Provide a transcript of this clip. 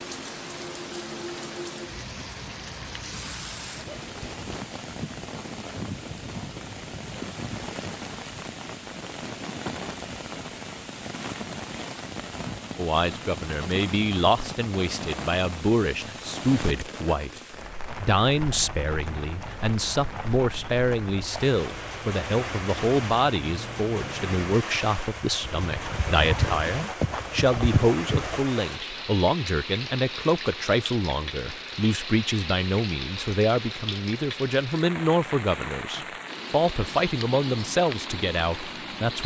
The wise governor may be lost and wasted by a boorish, stupid wife. Dine sparingly, and sup more sparingly still, for the health of the whole body is forged in the workshop of the stomach. Thy attire shall be hose of full length, a long jerkin, and a cloak a trifle longer. Loose breeches by no means, for they are becoming neither for gentlemen nor for governors. Fall to fighting among themselves to get out, that's